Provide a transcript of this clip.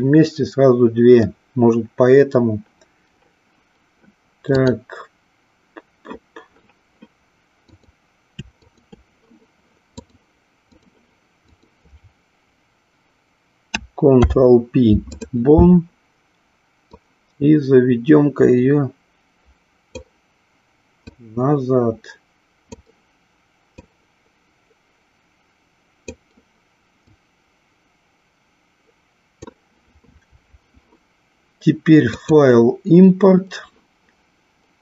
Вместе сразу две. Может поэтому. Так. Ctrl-P. Бом. И заведем-ка ее назад. Теперь файл импорт.